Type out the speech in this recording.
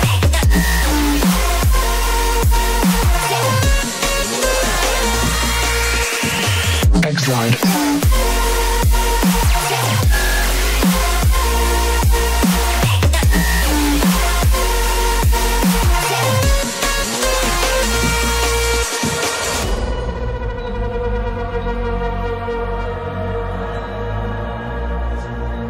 X-Line.